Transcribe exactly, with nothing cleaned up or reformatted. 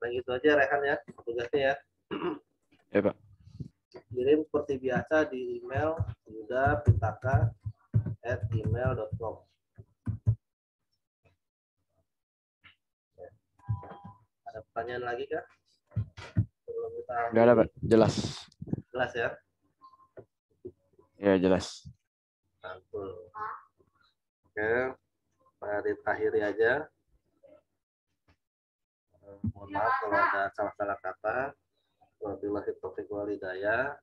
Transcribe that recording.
Nah gitu aja Rehan ya tugasnya ya. Ya Pak. Kirim seperti biasa di email yudapitaka at gmail dot com. Ada pertanyaan lagi kah? Sebelum kita Nggak ada Pak, jelas. Jelas ya? Ya jelas. Mantul. Oke, Pak Tahiri aja. Mohon maaf kalau ada salah-salah kata. Wabillahi taufiq wal hidayah.